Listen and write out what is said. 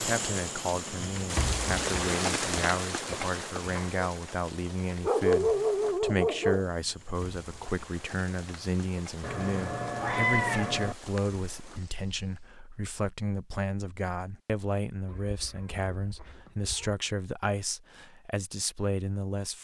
Captain had called for me, and after waiting 3 hours, departed for Rangel without leaving any food, to make sure, I suppose, of a quick return of his Indians and canoe. Every feature glowed with intention, reflecting the plans of God. They have light in the rifts and caverns, in the structure of the ice, as displayed in the less